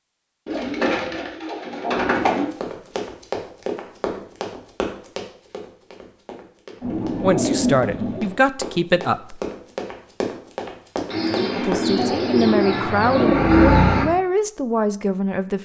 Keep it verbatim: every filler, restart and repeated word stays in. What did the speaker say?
Once you start it, you've got to keep it up. The city in the merry crowd. Where is the wise governor of the